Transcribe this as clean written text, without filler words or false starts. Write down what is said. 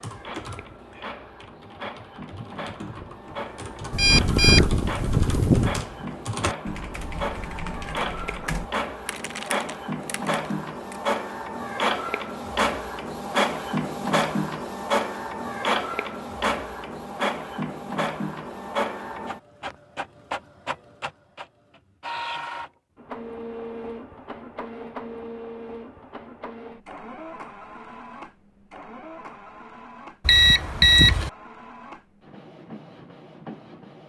(no speech)